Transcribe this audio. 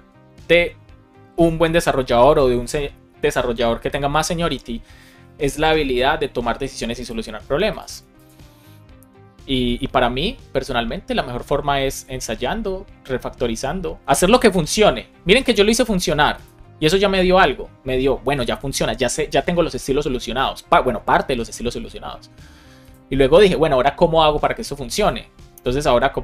de un buen desarrollador o de un desarrollador que tenga más seniority es la habilidad de tomar decisiones y solucionar problemas. Y para mí, personalmente, la mejor forma es ensayando, refactorizando, hacer lo que funcione. Miren que yo lo hice funcionar y eso ya me dio algo. Me dio, bueno, ya funciona, ya tengo los estilos solucionados. Bueno, parte de los estilos solucionados. Y luego dije, bueno, ahora ¿cómo hago para que eso funcione? Entonces ahora